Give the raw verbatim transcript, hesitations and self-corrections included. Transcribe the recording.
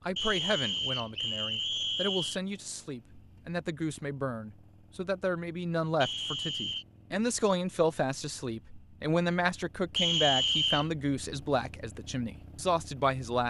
I pray heaven, went on the canary, that it will send you to sleep, and that the goose may burn, so that there may be none left for Titty. And the scullion fell fast asleep, and when the master cook came back, he found the goose as black as the chimney. Exhausted by his last